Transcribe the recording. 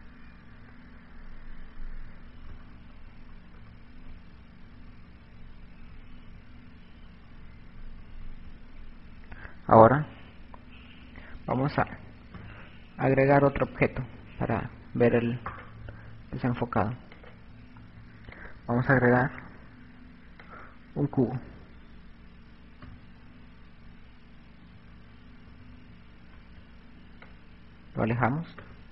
Ahora vamos a agregar otro objeto para ver el desenfocado. Vamos a agregar un cubo. Lo alejamos.